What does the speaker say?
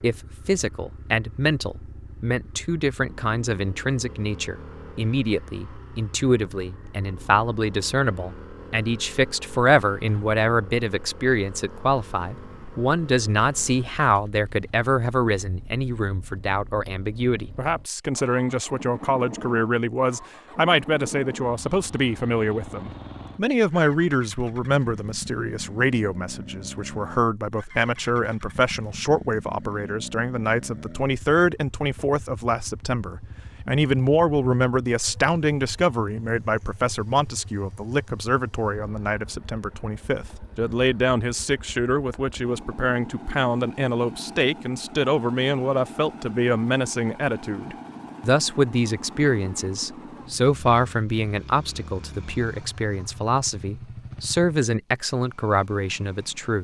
If physical and mental meant two different kinds of intrinsic nature, immediately, intuitively, and infallibly discernible, and each fixed forever in whatever bit of experience it qualified, one does not see how there could ever have arisen any room for doubt or ambiguity. Perhaps, considering just what your college career really was, I might better say that you are supposed to be familiar with them. Many of my readers will remember the mysterious radio messages which were heard by both amateur and professional shortwave operators during the nights of the 23rd and 24th of last September. And even more will remember the astounding discovery made by Professor Montesquieu of the Lick Observatory on the night of September 25th. Judd laid down his 6-shooter with which he was preparing to pound an antelope steak and stood over me in what I felt to be a menacing attitude. Thus would these experiences, so far from being an obstacle to the pure experience philosophy, serve as an excellent corroboration of its truth.